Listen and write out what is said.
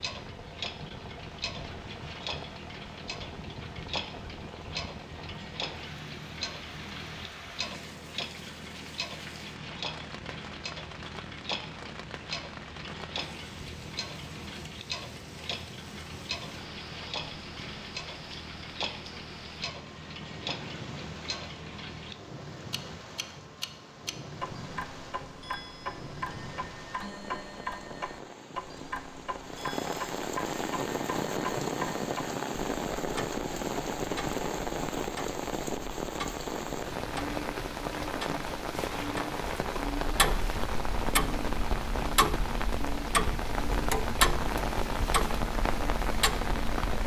(no speech)